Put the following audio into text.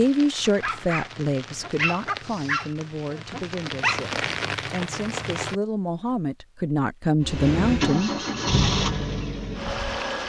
Davy's short fat legs could not climb from the board to the windowsill, and since this little Mohammed could not come to the mountain,